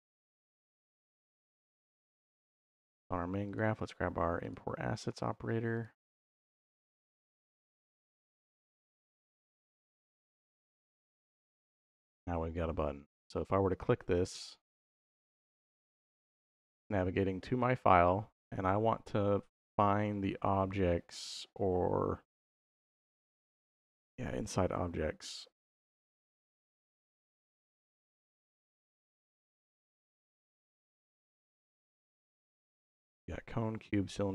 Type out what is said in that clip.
On our main graph, let's grab our import assets operator. Now we've got a button. So if I were to click this, navigating to my file, and I want to find the objects or, inside objects. Got cone, cube, cylinder.